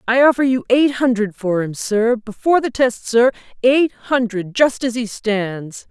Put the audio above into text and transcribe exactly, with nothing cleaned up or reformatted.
I offer you eight hundred for him, sir. Before the test, sir. Eight hundred, just as he stands.